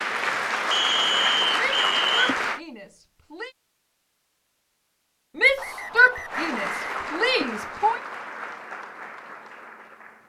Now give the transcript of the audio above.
Penis, please. Mr. Penis, please point.